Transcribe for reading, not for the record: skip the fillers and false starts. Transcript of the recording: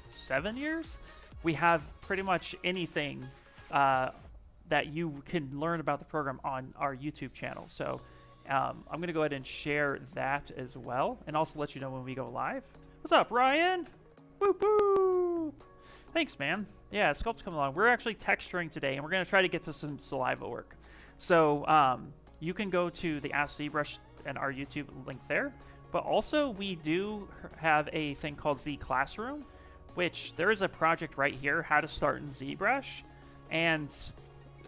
7 years, we have pretty much anything that you can learn about the program on our YouTube channel. So I'm going to go ahead and share that as well, and also let you know when we go live. What's up, Ryan? Whoop, whoop. Thanks, man. Yeah, Sculpt's coming along. We're actually texturing today, and we're going to try to get to some saliva work. So you can go to the Ask ZBrush and our YouTube link there. But also, we do have a thing called Z Classroom, which there is a project right here, how to start in ZBrush. And